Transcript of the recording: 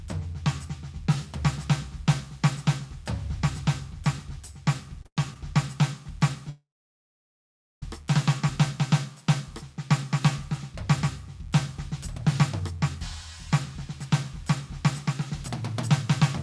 (no speech)